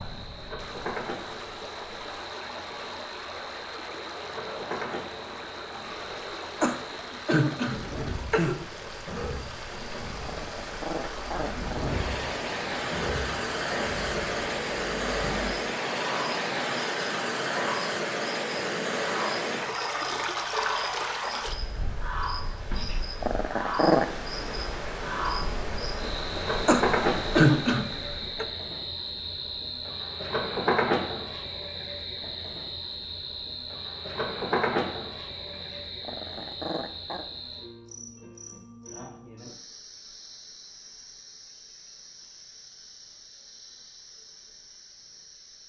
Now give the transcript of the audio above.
(no speech)